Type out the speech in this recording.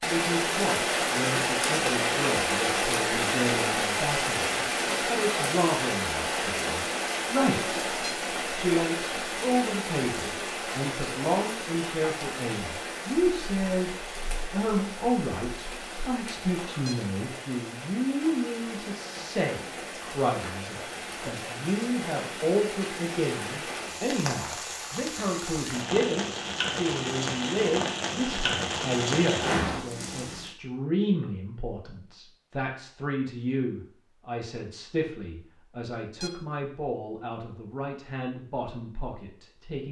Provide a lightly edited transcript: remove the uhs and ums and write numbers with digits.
Right. She laid over the table and took long and careful aim. You said, all right, I expect you know you really mean to say, cried Elizabeth, that you have altered again. Anyhow, this time prove you didn't, seeing where you live, this time I realized was extremely important. That's 3 to you, I said stiffly, as I took my ball out of the right-hand bottom pocket, taking